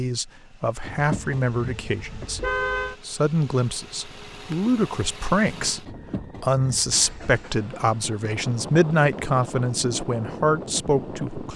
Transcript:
of half-remembered occasions, sudden glimpses, ludicrous pranks, unsuspected observations, midnight confidences when heart spoke to